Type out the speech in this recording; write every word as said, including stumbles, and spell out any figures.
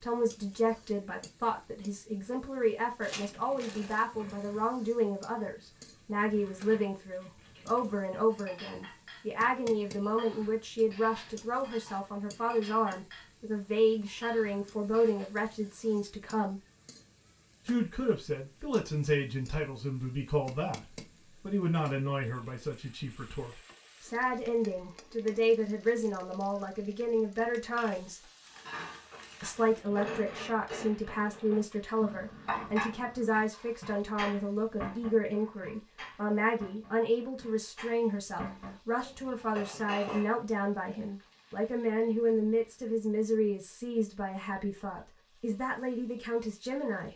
Tom was dejected by the thought that his exemplary effort must always be baffled by the wrongdoing of others. Maggie was living through, over and over again, the agony of the moment in which she had rushed to throw herself on her father's arm, with a vague, shuddering foreboding of wretched scenes to come. Jude could have said Phillinson's age entitles him to be called that, but he would not annoy her by such a cheap retort. Sad ending to the day that had risen on them all like a beginning of better times. A slight electric shock seemed to pass through Mister Tulliver, and he kept his eyes fixed on Tom with a look of eager inquiry, while Maggie, unable to restrain herself, rushed to her father's side and knelt down by him, like a man who in the midst of his misery is seized by a happy thought. "Is that lady the Countess Gemini?"